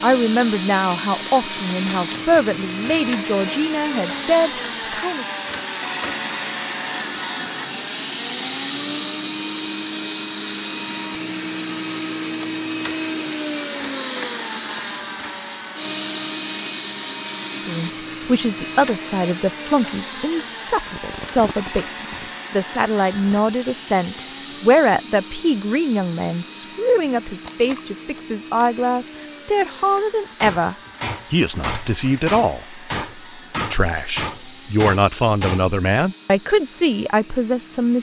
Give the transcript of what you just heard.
I remembered now how often and how fervently Lady Georgina had said which is the other side of the flunkey's insufferable self-abasement. The Satellite nodded assent, whereat the pea-green young man, screwing up his face to fix his eyeglass, stared harder than ever. He is not deceived at all. Trash, you are not fond of another man? I could see I possessed some